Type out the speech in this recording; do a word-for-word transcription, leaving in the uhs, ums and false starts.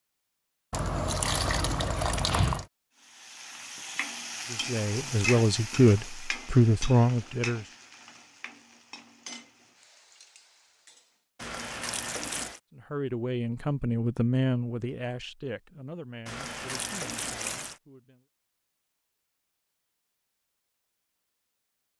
His way, as well as he could, through the throng of debtors. And hurried away in company with the man with the ash stick, another man with a human who had been